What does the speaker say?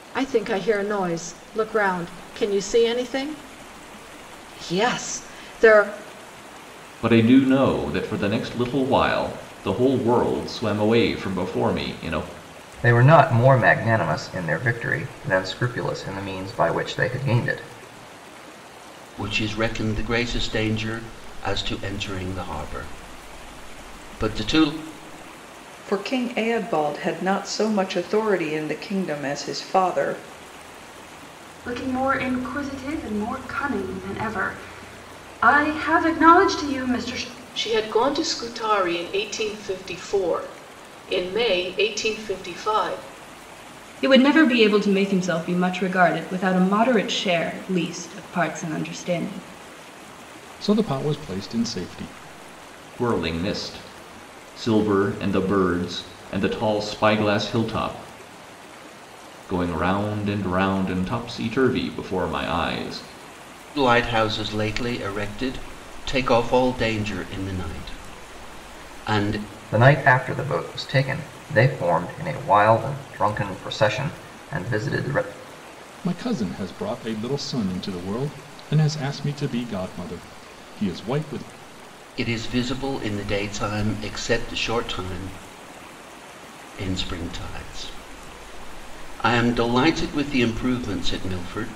I think I hear a noise. Look round. Can you see anything? Yes, there... But I do know that for the next little while, the whole world swam away from before me, They were not more magnanimous in their victory than scrupulous in the means by which they had gained it. Which is reckoned the greatest danger as to entering the harbour. But the two... For King Eadbald had not so much authority in the kingdom as his father. Looking more inquisitive and more cunning than ever. I have acknowledged to you, Mr. She had gone to Scutari in 1854. In May 1855. He would never be able to make himself be much regarded without a moderate share, at least, of parts and understanding. So the pot was placed in safety. Whirling mist. Silver and the birds and the tall spyglass hilltop. Going round and topsy-turvy before my eyes. Lighthouses lately erected take off all danger in the night. And the night after the boat was taken, they formed in a wild and drunken procession and visited the... My cousin has brought a little son into the world and has asked me to be godmother. He is white with... It is visible in the daytime except a short time in spring tides. I am delighted with the improvements at Milford.